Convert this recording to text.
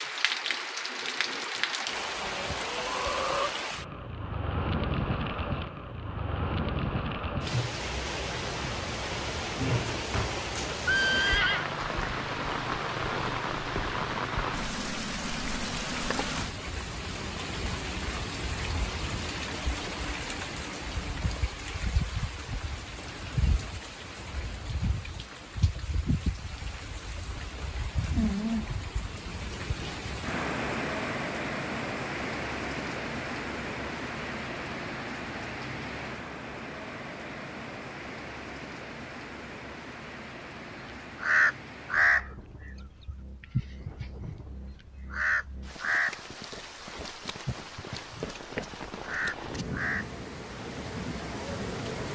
(no speech)